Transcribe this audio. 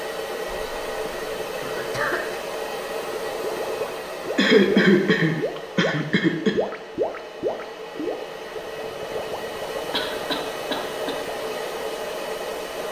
(no speech)